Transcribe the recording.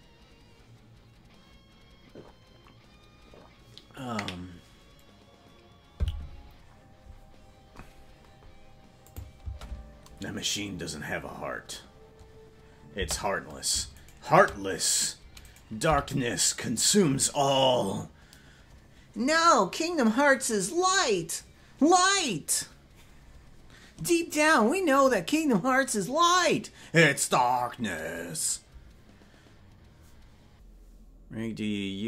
That machine doesn't have a heart. It's heartless. Heartless! Darkness consumes all! No! Kingdom Hearts is light! Light! Deep down, we know that Kingdom Hearts is light! It's darkness! Rank do you use?